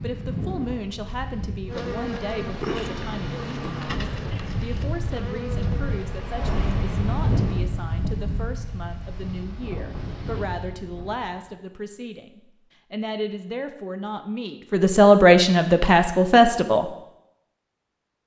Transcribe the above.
But if the full moon shall happen to be but one day before the time of the equinox, the aforesaid reason proves that such moon is not to be assigned to the first month of the new year, but rather to the last of the preceding, and that it is therefore not meet for the celebration of the Paschal festival.